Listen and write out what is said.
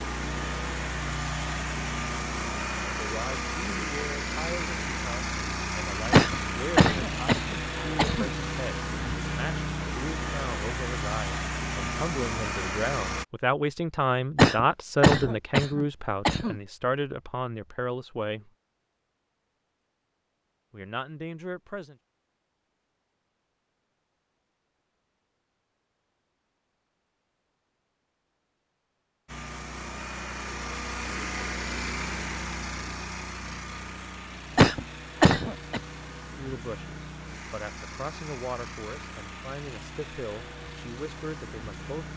Tumbling him to the ground. Without wasting time, the dot settled in the kangaroo's pouch, and they started upon their perilous way. We are not in danger at present. Through the bushes, but after crossing a water forest and climbing a stiff hill, she whispered that they must both